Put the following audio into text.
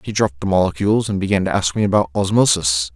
He dropped the molecules and began to ask me about osmosis.